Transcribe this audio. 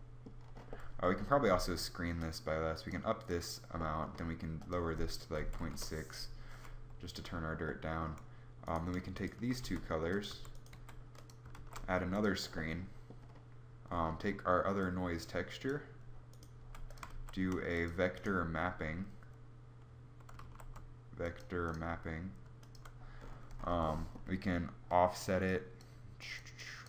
We can probably also screen this by less. We can up this amount, then we can lower this to like 0.6 just to turn our dirt down. Then we can take these two colors, add another screen, take our other noise texture, do a vector mapping, we can offset it